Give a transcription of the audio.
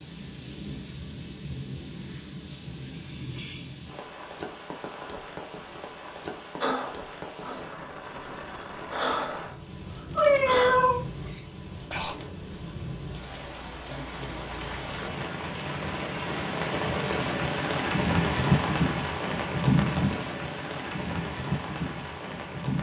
(no speech)